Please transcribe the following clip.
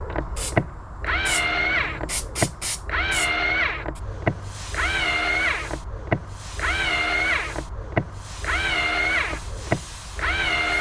(no speech)